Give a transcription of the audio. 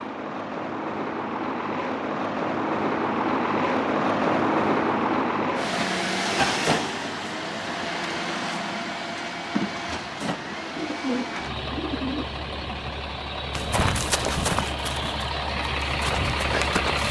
(no speech)